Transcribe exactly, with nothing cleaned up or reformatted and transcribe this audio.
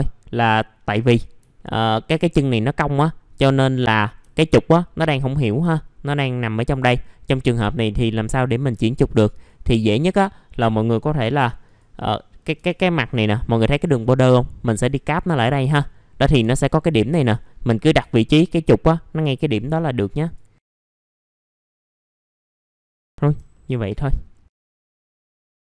là tại vì uh, cái cái chân này nó cong á, cho nên là cái trục á nó đang không hiểu ha, nó đang nằm ở trong đây. Trong trường hợp này thì làm sao để mình chuyển trục được? Thì dễ nhất á là mọi người có thể là uh, cái cái cái mặt này nè, mọi người thấy cái đường border không? Mình sẽ đi cáp nó lại ở đây ha. Đó thì nó sẽ có cái điểm này nè, mình cứ đặt vị trí cái trục á nó ngay cái điểm đó là được nhé. Thôi, như vậy thôi.